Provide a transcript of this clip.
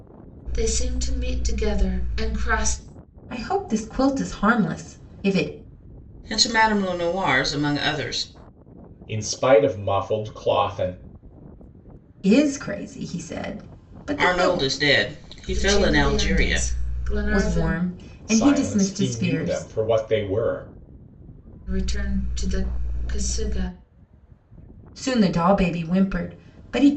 They seemed to meet together and cross. I hope this quilt is harmless, if it... And to Madame Lenoir's, among others. In spite of muffled cloth and... Is crazy, he said. But Arnold is dead. He fell in Algeria. Was warm, and he dismissed his fears. He knew them for what they were. Returned to the Kasuga. Soon the doll baby whimpered, but he